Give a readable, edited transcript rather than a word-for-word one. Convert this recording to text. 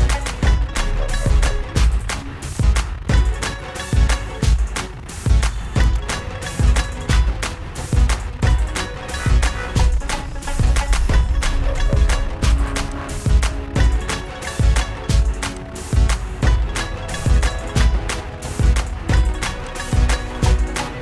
(no speech)